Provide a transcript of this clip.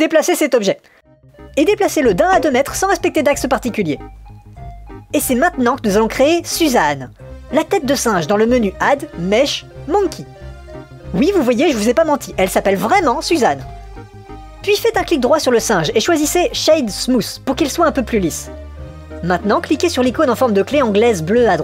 déplacez cet objet. Et déplacez-le d'1 à 2 mètres sans respecter d'axe particulier. Et c'est maintenant que nous allons créer Suzanne, la tête de singe dans le menu Add, Mesh, Monkey. Oui, vous voyez, je vous ai pas menti, elle s'appelle vraiment Suzanne. Puis faites un clic droit sur le singe et choisissez Shade Smooth pour qu'il soit un peu plus lisse. Maintenant, cliquez sur l'icône en forme de clé anglaise bleue à droite.